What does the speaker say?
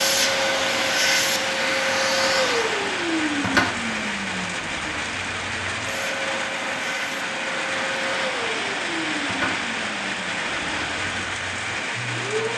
(no speech)